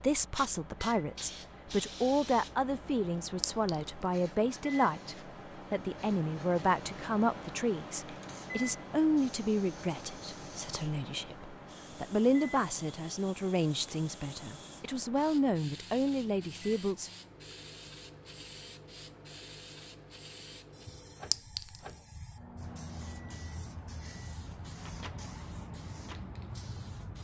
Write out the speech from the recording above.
This puzzled the pirates, but all their other feelings were swallowed by a base delight that the enemy were about to come up the trees. "It is only to be regretted," said her ladyship, "that Belinda Bassett has not arranged things better." It was well known that only Lady Theobald's